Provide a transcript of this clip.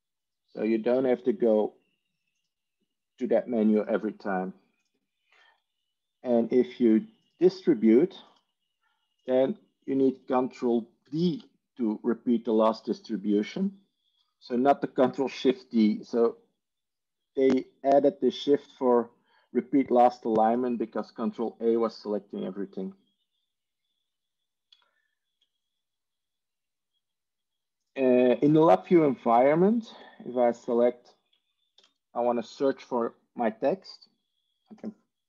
So you don't have to go to that menu every time. And if you distribute, then you need Control D to repeat the last distribution. So not the Control Shift D. So they added the shift for repeat last alignment because Control A was selecting everything. In the LabVIEW environment, if I select, I want to search for my text, I can